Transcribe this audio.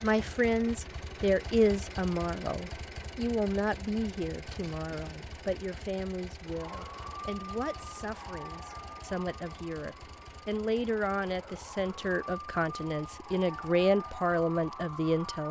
My friends, there is a morrow. You will not be here tomorrow, but your families will. And what sufferings, somewhat of Europe, and later on at the center of continents in a grand parliament of the intelligence.